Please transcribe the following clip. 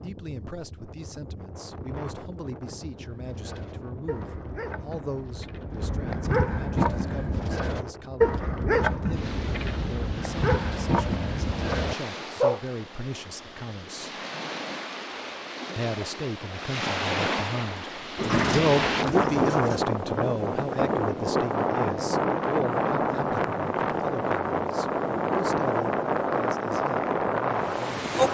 Deeply impressed with these sentiments, we most humbly beseech your Majesty to remove all those restraints on your Majesty's governors of this colony which have hindered their assembling to such laws as might check so very pernicious a commerce. Had a stake in the country they left behind. Well, it would be interesting to know how accurate this statement is, or how applicable to other colonies whose status has as yet been not